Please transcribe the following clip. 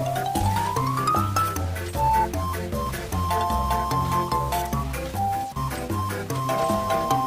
(no speech)